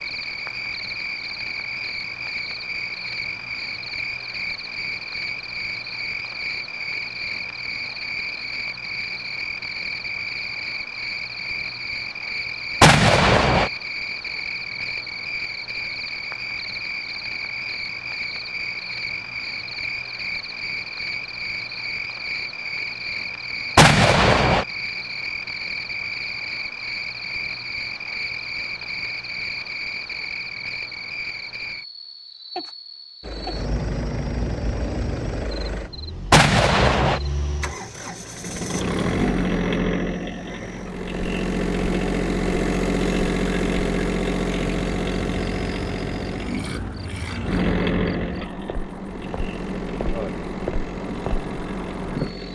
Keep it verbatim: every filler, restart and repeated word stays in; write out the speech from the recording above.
(no speech)